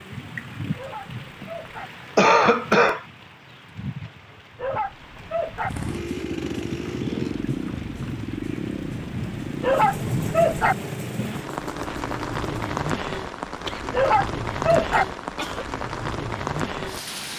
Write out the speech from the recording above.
(no speech)